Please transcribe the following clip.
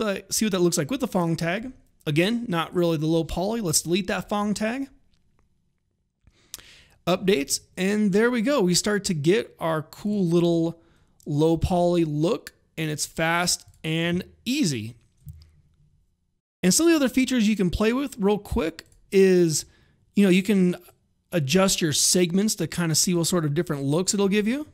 see what that looks like with the Phong tag. Again, not really the low poly. Let's delete that Phong tag. Updates, and there we go. We start to get our cool little low poly look, and it's fast and easy. And some of the other features you can play with real quick is, you can adjust your segments to kind of see what sort of different looks it'll give you.